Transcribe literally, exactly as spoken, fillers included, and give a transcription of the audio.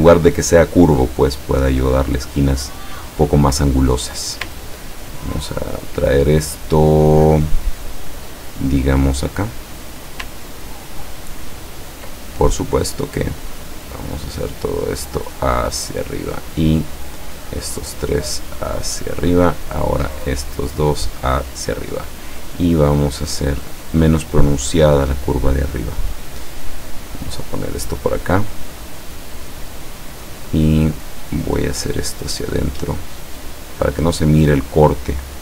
En lugar de que sea curvo, pues pueda yo darle esquinas un poco más angulosas. Vamos a traer esto, digamos acá. Por supuesto que vamos a hacer todo esto hacia arriba y estos tres hacia arriba. Ahora estos dos hacia arriba. Y vamos a hacer menos pronunciada la curva de arriba. Vamos a poner esto por acá. Y voy a hacer esto hacia adentro para que no se mire el corte